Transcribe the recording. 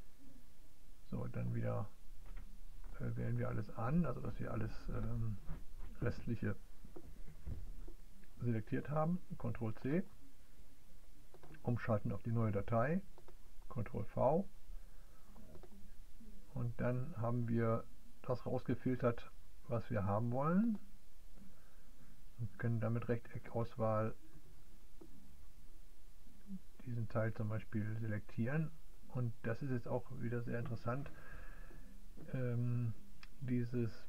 So, dann wieder wählen wir alles an, also dass wir alles restliche selektiert haben. Ctrl C, umschalten auf die neue Datei, Ctrl V, und dann haben wir das rausgefiltert, was wir haben wollen, und können damit Rechteckauswahl diesen Teil zum Beispiel selektieren. Und das ist jetzt auch wieder sehr interessant, dieses